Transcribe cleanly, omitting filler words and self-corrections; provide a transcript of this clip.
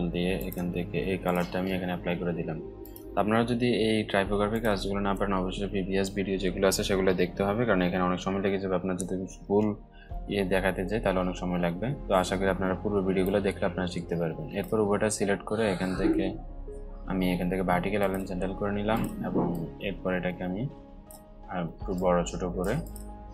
দিয়ে এখান থেকে এই কালারটা আমি এখানে অ্যাপ্লাই করে দিলাম। আপনারা যদি এই টাইপোগ্রাফি কাজগুলো না পারেন অবশ্যই প্রিভিয়াস ভিডিও যেগুলো আছে সেগুলো দেখতে হবে, কারণ এখানে অনেক সময় লেগে যাবে। আপনার যদি ফুল দেখাতে যায় তাহলে অনেক সময় লাগবে। তো আশা করি আপনারা পুরো ভিডিওগুলো দেখলে আপনারা শিখতে পারবেন। এরপর উভয়টা সিলেক্ট করে এখান থেকে ভার্টিক্যাল অ্যালাইন সেন্টার করে নিলাম এবং এরপর এটাকে আমি আর একটু বড় ছোট করে